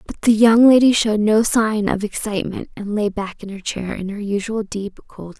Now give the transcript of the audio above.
But the young lady showed no sign of excitement and lay back in her chair in her usual deep, cold